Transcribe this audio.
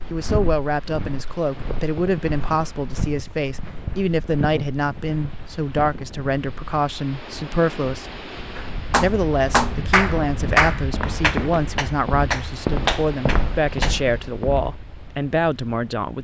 He was so well wrapped up in his cloak that it would have been impossible to see his face, even if the night had not been so dark as to render precaution superfluous. Nevertheless, the keen glance of Athos perceived at once it was not Rogers who stood before them. He pushed back his chair to the wall, and bowed to Mordaunt with